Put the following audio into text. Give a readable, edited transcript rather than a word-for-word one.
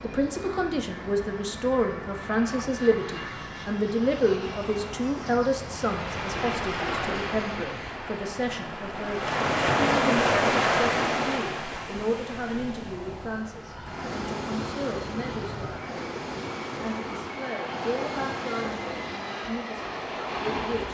The principal condition was the restoring of Francis's liberty and the delivery of his 2 eldest sons as hostages to the emperor for the cession of Bergen, whom the emperor suggested to Louis in order to have an interview with Francis and to concert measures for that purpose, and to display all that grandeur and magnificence with which